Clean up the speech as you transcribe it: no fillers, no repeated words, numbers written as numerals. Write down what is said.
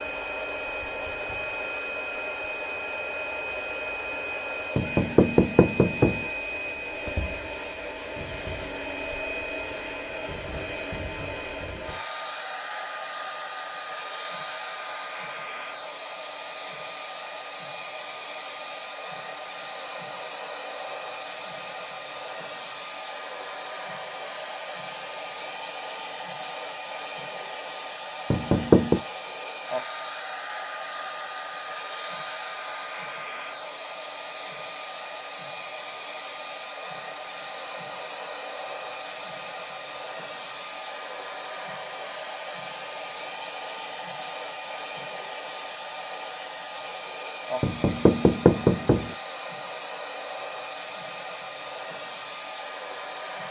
(no speech)